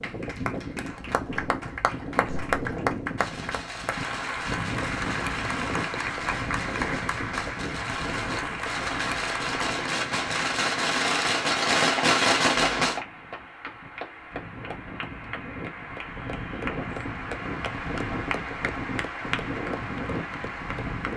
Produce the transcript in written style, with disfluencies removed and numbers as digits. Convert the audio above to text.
(no speech)